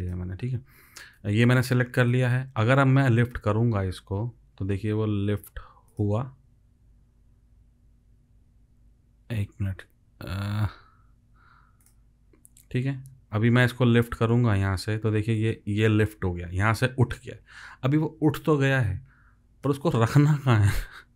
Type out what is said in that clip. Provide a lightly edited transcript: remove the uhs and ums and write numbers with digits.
मैंने, ठीक है। ये मैंने सेलेक्ट कर लिया है। अगर अब मैं लिफ्ट करूँगा इसको तो देखिए वो लिफ्ट हुआ। 1 मिनट, ठीक है। अभी मैं इसको लिफ्ट करूँगा यहाँ से तो देखिए ये लिफ्ट हो गया, यहाँ से उठ गया। अभी वो उठ तो गया है पर उसको रखना कहाँ है